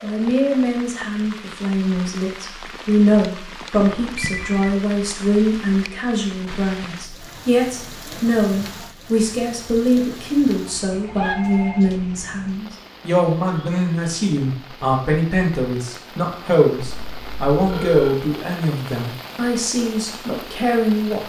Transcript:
When a mere men's hand the flame was lit, we know, from heaps of dry waste ring and casual brands. Yet, knowing, we scarce believe it kindled so by mere men's hands. Your madmen assume are penitentiaries, not hoes. I won't go to any of them. I seize, not caring what